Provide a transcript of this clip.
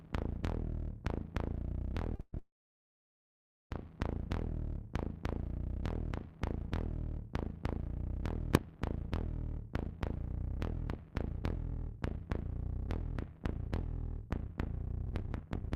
(no speech)